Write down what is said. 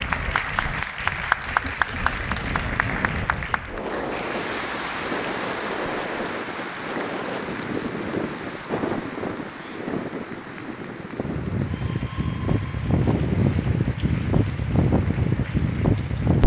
(no speech)